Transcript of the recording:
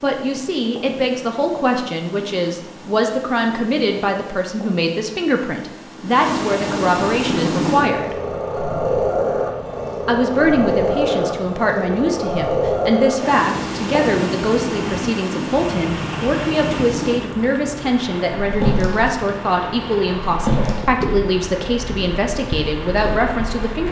But you see, it begs the whole question, which is, was the crime committed by the person who made this fingerprint? That is where the corroboration is required. I was burning with impatience to impart my news to him, and this fact, together with the ghostly proceedings of Polton, worked me up to a state of nervous tension that rendered either rest or thought equally impossible. Practically leaves the case to be investigated without reference to the fingerprint.